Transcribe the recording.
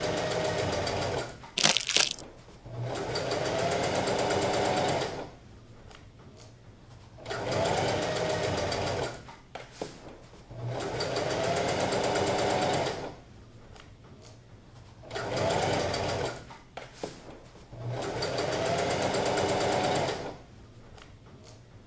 (no speech)